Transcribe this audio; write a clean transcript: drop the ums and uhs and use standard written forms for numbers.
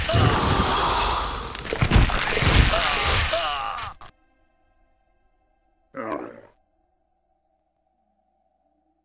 (no speech)